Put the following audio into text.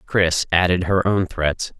Chris added her own threats.